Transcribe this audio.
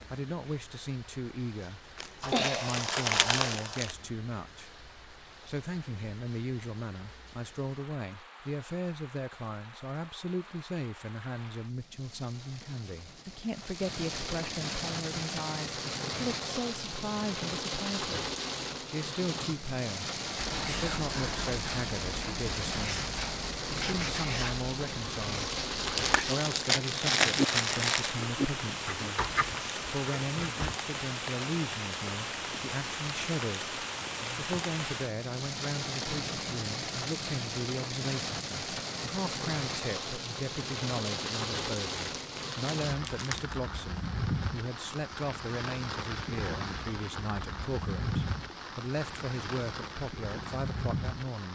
I did not wish to seem too eager, or to let my thought more guess too much. So thanking him in the usual manner, I strolled away. The affairs of their clients are absolutely safe in the hands of Mitchell, Sons & Candy. I can't forget the expression in Paul Morgan's eyes. He looked so surprised and disappointed. She is still too pale. She does not look so haggard as she did this morning. She seems somehow more reconciled, or else the very subject seems to have become repugnant to her, for when any accidental allusion is made, she actually shudders. Before going to bed, I went round to the patient's room and looked in through the observation stand. A half-crown tip put the deputy's knowledge at my disposal, and I learned that Mr. Bloxham, who had slept off the remains of his beer on the previous night at Corcoran's, had left for his work at Poplar at 5 o'clock that morning.